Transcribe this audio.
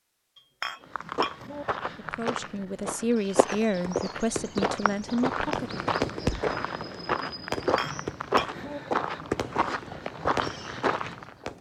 He approached me with a serious air and requested me to lend him my pocketbook.